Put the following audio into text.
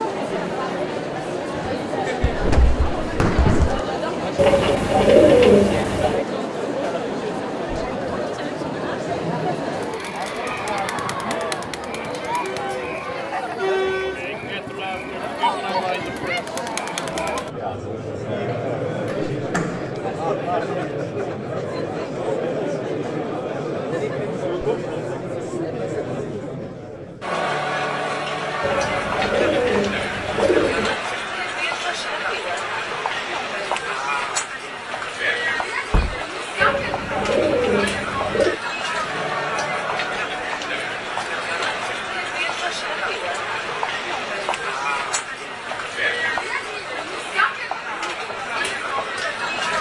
(no speech)